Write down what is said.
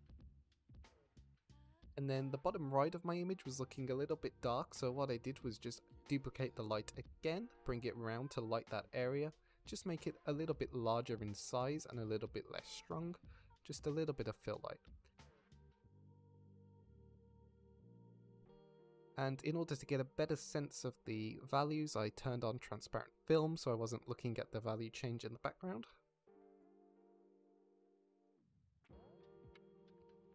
And then the bottom right of my image was looking a little bit dark, so what I did was just duplicate the light again, bring it around to light that area, just make it a little bit larger in size and a little bit less strong, just a little bit of fill light. And in order to get a better sense of the values, I turned on transparent film so I wasn't looking at the value change in the background.